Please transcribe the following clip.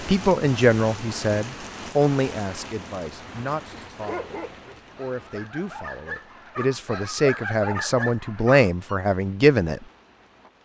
People in general, he said, only ask advice, not to follow it. Or if they do follow it, it is for the sake of having someone to blame for having given it.